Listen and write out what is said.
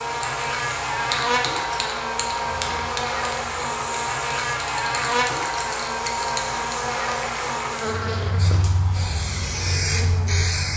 (no speech)